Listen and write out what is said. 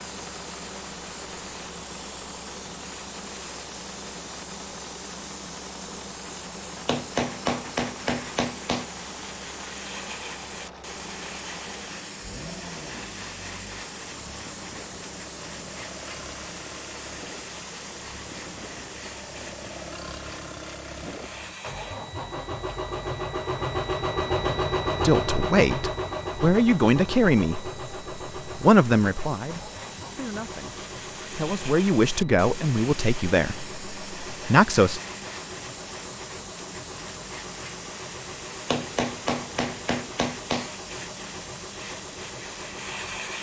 Don't wait. Where are you going to carry me? One of them replied, Fear nothing. Tell us where you wish to go, and we will take you there. Naxos.